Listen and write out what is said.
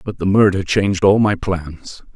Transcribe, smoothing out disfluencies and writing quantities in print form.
But the murder changed all my plans.